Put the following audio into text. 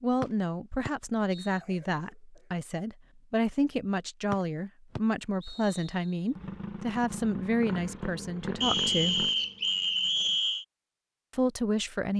"Well, no, perhaps not exactly that," I said, "but I think it much jollier, much more pleasant, I mean, to have some very nice person to talk to." Full to wish for any